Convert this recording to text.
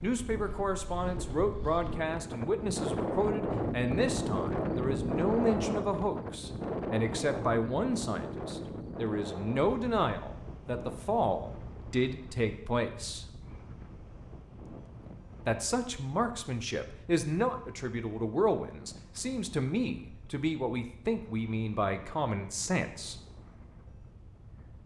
Newspaper correspondents wrote, broadcast, and witnesses were quoted, and this time there is no mention of a hoax, and except by one scientist, there is no denial that the fall did take place. That such marksmanship is not attributable to whirlwinds seems to me to be what we think we mean by common sense.